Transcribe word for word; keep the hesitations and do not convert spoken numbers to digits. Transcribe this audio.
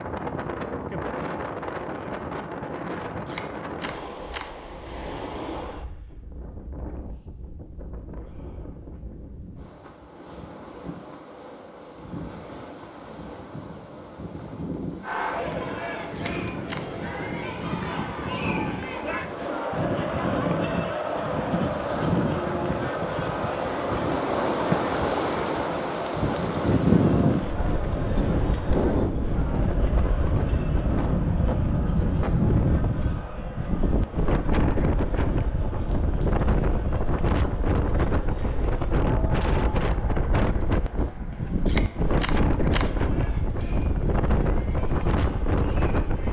(no speech)